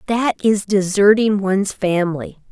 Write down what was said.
That is deserting one's family.